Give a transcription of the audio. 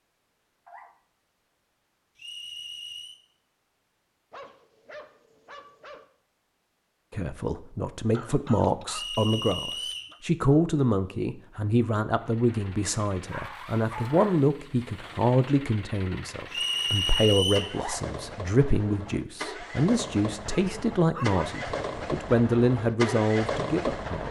Careful not to make footmarks on the grass, she called to the monkey, and he ran up the rigging beside her, and after one look he could hardly contain himself, and pale red blossoms dripping with juice, and this juice tasted like marzipan, but Gwendolen had resolved to give up.